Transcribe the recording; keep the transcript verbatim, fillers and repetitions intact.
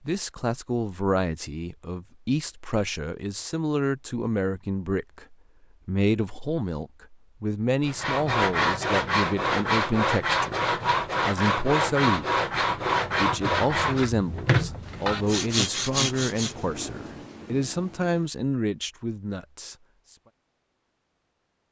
This classical variety of East Prussia is similar to American Brick, made of whole milk, with many small holes that give it an open texture, as in Port Salut, which it also resembles, although it is stronger and coarser. It is sometimes enriched with nuts.